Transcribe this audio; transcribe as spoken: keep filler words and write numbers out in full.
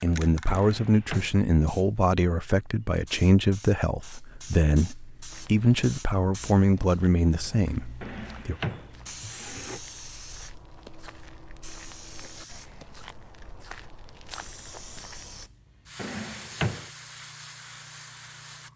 And when the powers of nutrition in the whole body are affected by a change of the health, then, even should the power of forming blood remain the same, the